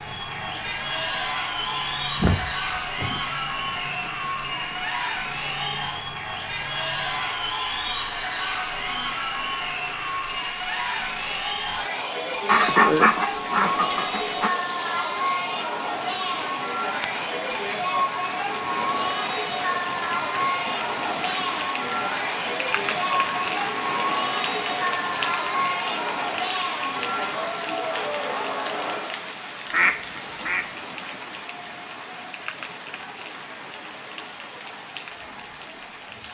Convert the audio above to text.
(no speech)